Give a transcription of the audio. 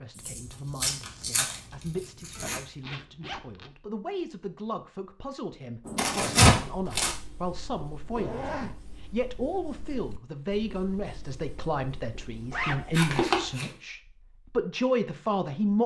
first came to the mind of him, as midst his fellows he lived and toiled. But the ways of the Glug folk puzzled him, some on honour, while some were foiled. Yet all were filled with a vague unrest as they climbed their trees in an endless search. But Joy the father, he mocked